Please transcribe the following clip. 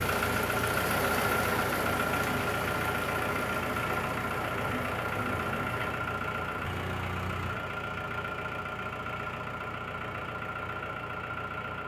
(no speech)